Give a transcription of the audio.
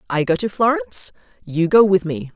I go to Florence, you go with me.